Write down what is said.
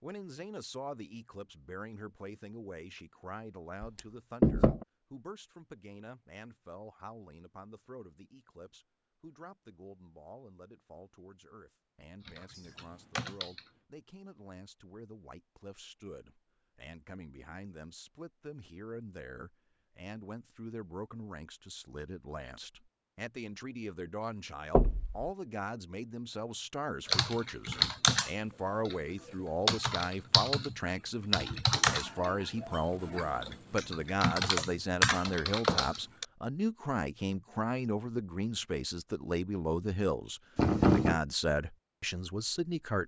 When Inzana saw the Eclipse bearing her plaything away, she cried aloud to the Thunder, who burst from Pegāna and fell howling upon the throat of the Eclipse, who dropped the golden ball and let it fall towards earth. And passing across the world, they came at last to where the white cliffs stood, and coming behind them split them here and there, and went through their broken ranks to Slid at last. At the entreaty of their Dawnchild, all the gods made themselves stars for torches, and far away through all the sky followed the tracks of Night, as far as he prowled abroad. But to the gods, as they sat upon their hilltops, a new cry came crying over the green spaces that lay below the hills, and the gods said, "Was Sydney Carton